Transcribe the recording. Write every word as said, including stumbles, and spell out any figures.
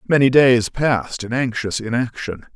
Many days passed in anxious inaction.